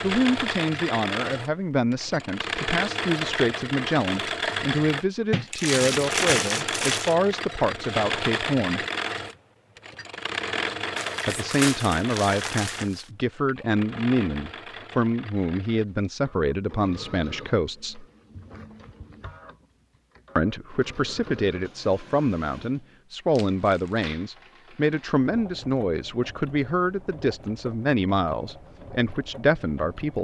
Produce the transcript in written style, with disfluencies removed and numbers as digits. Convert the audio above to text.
The loon retains the honor of having been the second to pass through the Straits of Magellan and to have visited Tierra del Fuego as far as the parts about Cape Horn. At the same time arrived Captains Gifford and Leland, from whom he had been separated upon the Spanish coasts. The current, which precipitated itself from the mountain, swollen by the rains, made a tremendous noise which could be heard at the distance of many miles, and which deafened our people.